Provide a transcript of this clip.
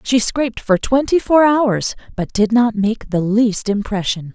She scraped for 24 hours, but did not make the least impression.